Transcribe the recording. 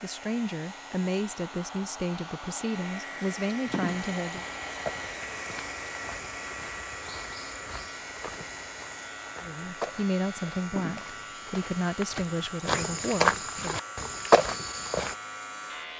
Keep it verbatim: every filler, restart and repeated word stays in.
The stranger, amazed at this new stage of the proceedings, was vainly trying to hold his He made out something black, but he could not distinguish whether it was a horse or